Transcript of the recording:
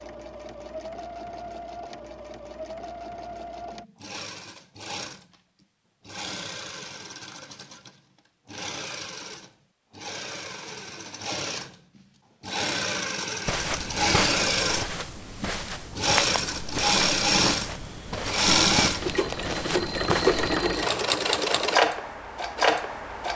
(no speech)